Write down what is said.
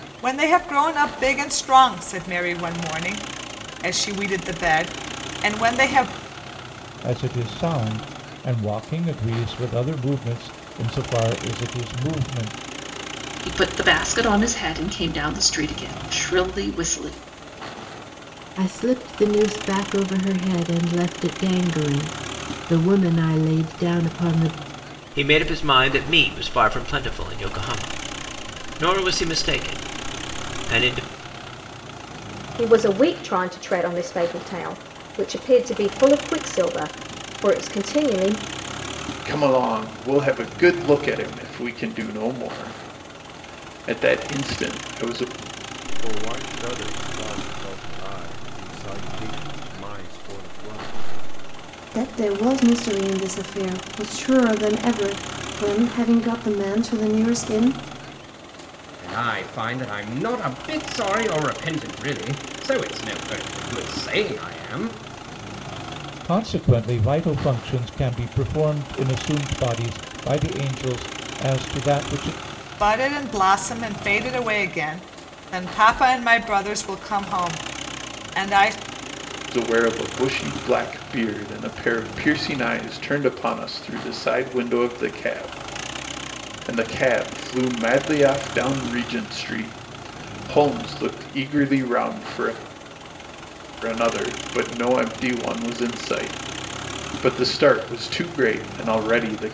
"When they have grown up big and strong," said Mary one morning, as she weeded the bed, "and when they have..." As it is sound, and walking agrees with other movements insofar as it is movement. He put the basket on his head and came down the street again, shrilly whistling. I slipped the noose back over her head and left it dangling. The woman I laid down upon the... He made up his mind that meat was far from plentiful in Yokohama. Nor was he mistaken. He was a week trying to tread on this fatal town, which appeared to be full of quicksilver, for it was continually... Come along, we'll have a good look at him if we can do no more. At that instant, I was a... For why should others love mice for the blood? That there was mystery in this affair was surer than ever when, having got the man to the nearest inn... And I find that I'm not a bit sorry or repentant, really, so it's no good saying I am. Consequently, vital functions can be performed in assumed bodies by the angels as to that which it budded and blossomed and faded away again. Then Papa and my brothers will come home, and I was aware of a bushy black beard and a pair of piercing eyes turned upon us through the side window of the cab. And the cab flew madly off down Regent Street. Holmes looked eagerly round for another, but no empty one was in sight. But the start was too great, and already the